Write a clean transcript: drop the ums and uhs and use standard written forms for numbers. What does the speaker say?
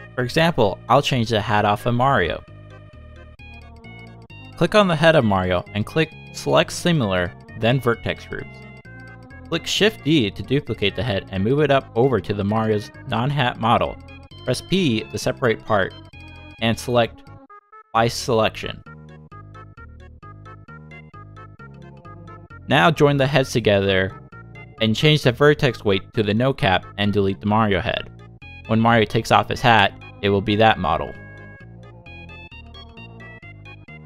For example, I'll change the hat off of Mario. Click on the head of Mario and click Select Similar, then Vertex Groups. Click Shift D to duplicate the head and move it up over to the Mario's non-hat model. Press P to separate part and select by selection. Now join the heads together and change the vertex weight to the no cap and delete the Mario head. When Mario takes off his hat, it will be that model.